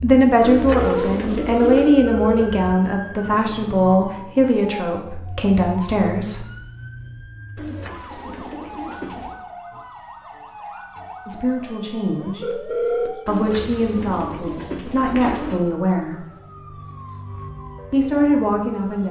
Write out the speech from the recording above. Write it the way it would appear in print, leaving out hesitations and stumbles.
Then a bedroom door opened, and a lady in a morning gown of the fashionable heliotrope came downstairs. Spiritual change, of which he himself was not yet fully aware. He started walking up and down